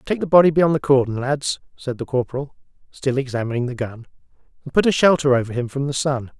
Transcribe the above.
"Take the body beyond the cordon, lads," said the corporal, still examining the gun, "and put a shelter over him from the sun.